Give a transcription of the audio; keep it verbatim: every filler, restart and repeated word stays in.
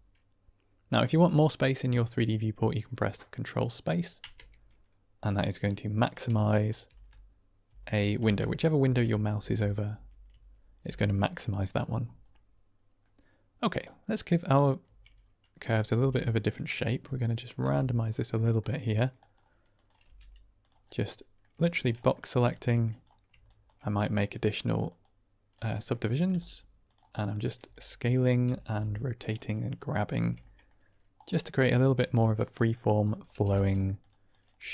Now, if you want more space in your three D viewport, you can press Control Space, and that is going to maximize a window. Whichever window your mouse is over, it's going to maximize that one. Okay, let's give our curves a little bit of a different shape. We're going to just randomize this a little bit here. Just literally box selecting. I might make additional uh, subdivisions, and I'm just scaling and rotating and grabbing just to create a little bit more of a freeform flowing